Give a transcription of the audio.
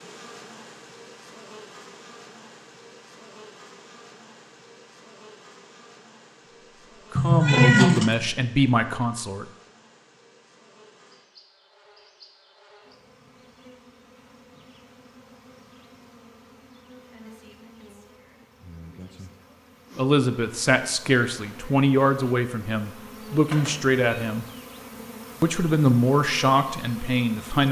Come, O Gilgamesh, and be my consort. Elizabeth sat scarcely 20 yards away from him, looking straight at him, which would have been the more shocked and pained to find